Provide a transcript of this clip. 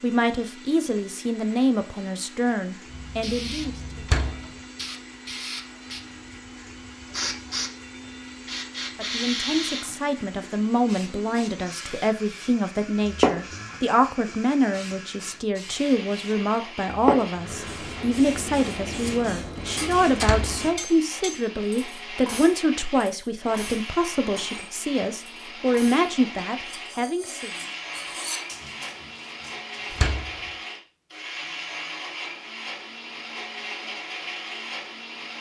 We might have easily seen the name upon her stern, and indeed... But the intense excitement of the moment blinded us to everything of that nature. The awkward manner in which she steered too was remarked by all of us, even excited as we were. She yawed about so considerably that once or twice we thought it impossible she could see us, or imagined that, having seen...